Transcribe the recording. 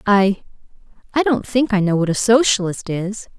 I don't think I know what a socialist is.